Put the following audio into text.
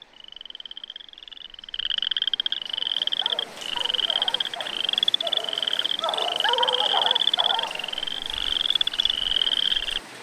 (no speech)